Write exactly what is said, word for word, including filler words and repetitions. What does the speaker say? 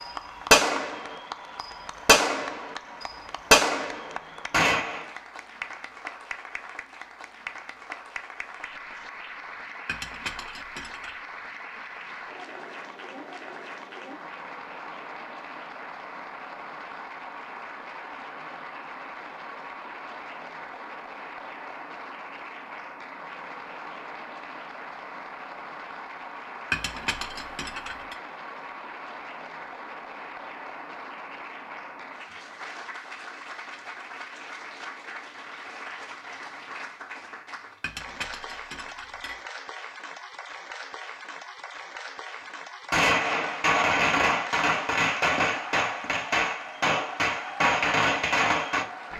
(no speech)